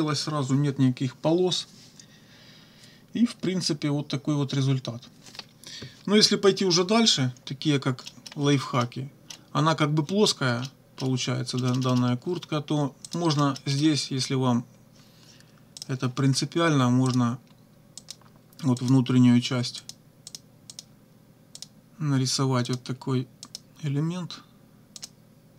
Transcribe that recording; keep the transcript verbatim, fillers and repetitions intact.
Сразу нет никаких полос. И в принципе вот такой вот результат. Но если пойти уже дальше, такие как лайфхаки, она как бы плоская получается, да, данная куртка, то можно здесь, если вам это принципиально, можно вот внутреннюю часть нарисовать вот такой элемент.